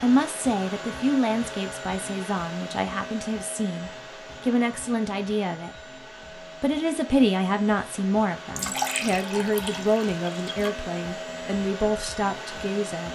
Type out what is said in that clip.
I must say that the few landscapes by Cézanne which I happen to have seen give an excellent idea of it, but it is a pity I have not seen more of them. And we heard the droning of an airplane, and we both stopped to gaze at